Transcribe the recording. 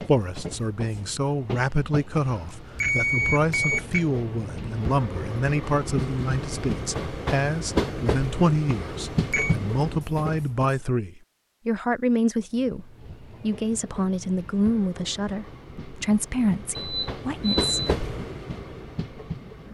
Forests are being so rapidly cut off that the price of fuel wood and lumber in many parts of the United States has, within 20 years, been multiplied by 3. Your heart remains with you. You gaze upon it in the gloom with a shudder. Transparency, whiteness.